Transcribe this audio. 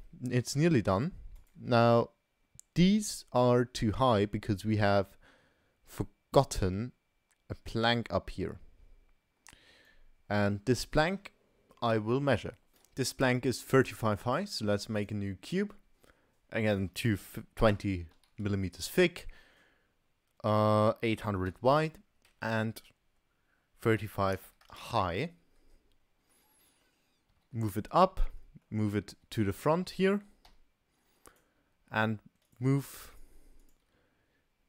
It's nearly done. Now, these are too high because we have forgotten a plank up here. And this plank I will measure. This plank is 35 high, so let's make a new cube. Again, 20 millimeters thick, 800 wide, and 35 high. Move it up, move it to the front here, and move